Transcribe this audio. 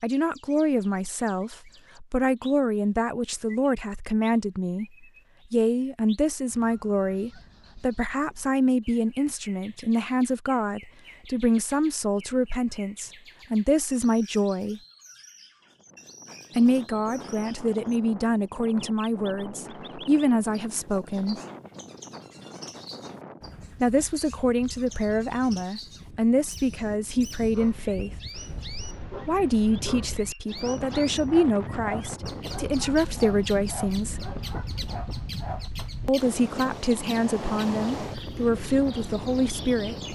I do not glory of myself, but I glory in that which the Lord hath commanded me. Yea, and this is my glory, that perhaps I may be an instrument in the hands of God, to bring some soul to repentance, and this is my joy. And may God grant that it may be done according to my words, even as I have spoken. Now this was according to the prayer of Alma, and this because he prayed in faith. Why do you teach this people that there shall be no Christ, to interrupt their rejoicings? As he clapped his hands upon them, they were filled with the Holy Spirit,